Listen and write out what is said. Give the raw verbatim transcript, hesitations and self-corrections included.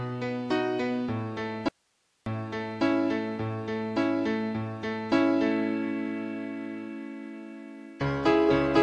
(no speech)